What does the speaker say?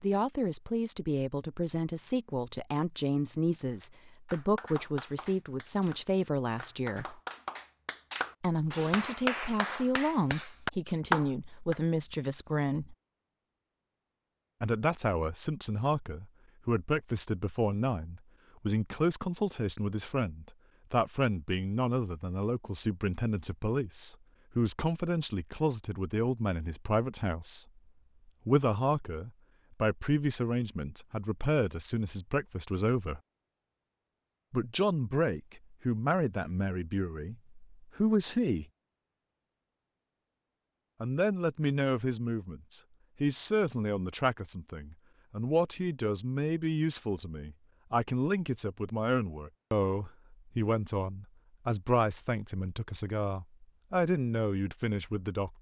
The author is pleased to be able to present a sequel to Aunt Jane's Nieces, the book which was received with so much favor last year. "And I'm going to take Patsy along," he continued, with a mischievous grin. And at that hour Simpson Harker, who had breakfasted before 9, was in close consultation with his friend, that friend being none other than the local superintendent of police, who was confidentially closeted with the old man in his private house, whither Harker, by previous arrangement, had repaired as soon as his breakfast was over. But John Brake, who married that Mary Bewery, who was he? And then let me know of his movement. He's certainly on the track of something, and what he does may be useful to me. I can link it up with my own work. Oh," he went on, as Bryce thanked him and took a cigar, "I didn't know you'd finish with the doctor."